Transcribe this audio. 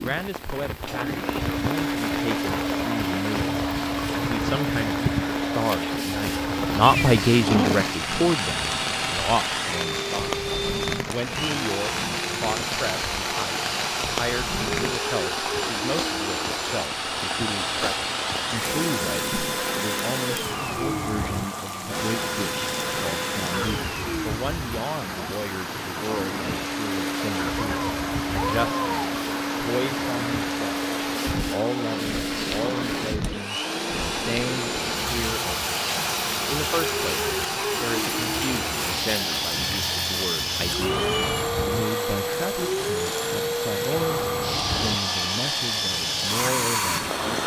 Grandest poetic passion is taken to be some kind of stars at night, not by gazing directly toward them, but off in the sky. Went to New York, bought a press and ice, hired some little help, which is most of the work itself, including press and free writing. It is almost a full version of the great dish called fondue, for one beyond the lawyers of the world and the true singer and just poised on himself, all loving, all enclosing, same clear essence. In the first place, there is a confusion engendered by the use of the word idea, made by traffic that Saint-Saëns sends a message that is more or less